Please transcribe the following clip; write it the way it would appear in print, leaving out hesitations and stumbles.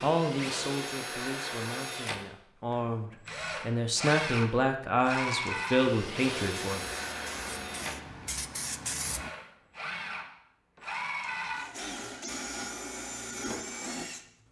All these soldier police were mounted and armed, and their snapping black eyes were filled with hatred for him.